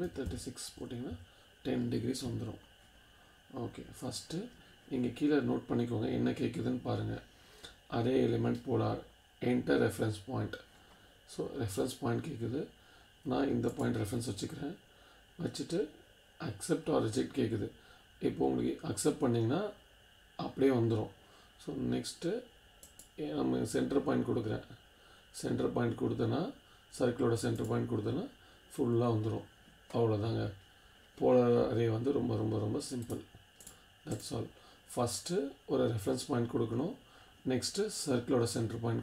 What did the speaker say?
36 போட்டிங்கன்னா 10 degrees வந்துடும். Okay, first இங்கே கீழே நோட் பண்ணிக்கோங்க என்ன கேட்குதுன்னு பாருங்கள். Array element polar enter reference point. So reference point கேட்குது. நான் இந்த பாயிண்ட் ரெஃபரன்ஸ் வச்சுக்கிறேன். வச்சுட்டு அக்செப்ட் ஆர் ரிஜெக்ட் கேட்குது. இப்போ உங்களுக்கு அக்செப்ட் பண்ணிங்கன்னா அப்படியே வந்துடும். ஸோ நெக்ஸ்ட்டு நம்ம சென்டர் பாயிண்ட் கொடுக்குறேன். சென்டர் பாயிண்ட் கொடுத்தேன்னா சர்க்கிளோட சென்டர் பாயிண்ட் கொடுத்தேன்னா ஃபுல்லாக வந்துடும். அவ்வளோதாங்க. போலார் அரே வந்து ரொம்ப ரொம்ப ரொம்ப சிம்பிள். That's all. ஃபஸ்ட்டு ஒரு ரெஃபரன்ஸ் பாயிண்ட் கொடுக்கணும். Next சர்க்கிளோட centre point